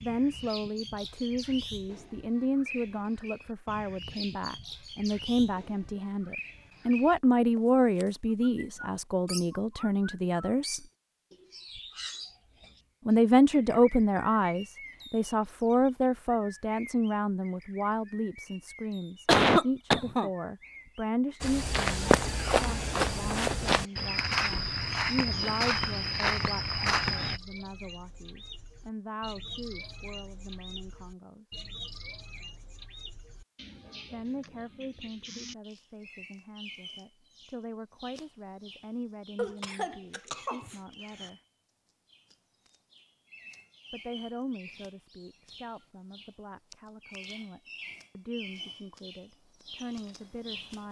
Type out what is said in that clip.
Then slowly, by 2s and 3s, the Indians who had gone to look for firewood came back, and they came back empty-handed. "And what mighty warriors be these?" asked Golden Eagle, turning to the others. When they ventured to open their eyes, they saw 4 of their foes dancing round them with wild leaps and screams, and each of the 4, brandished in his hand, clasped a long black stone. "You have lied to us, O Black Panther of the Mazawakis, and thou, too, Squirrel of the Moaning Congos." Then they carefully painted each other's faces and hands with it, till they were quite as red as any red Indian would be, if not redder. But they had only, so to speak, scalped them of the black calico ringlets, the doom, he concluded, turning with a bitter smile